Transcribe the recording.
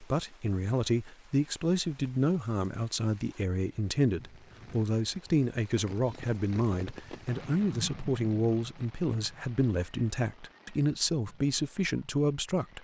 But in reality, the explosive did no harm outside the area intended, although 16 acres of rock had been mined and only the supporting walls and pillars had been left intact, in itself be sufficient to obstruct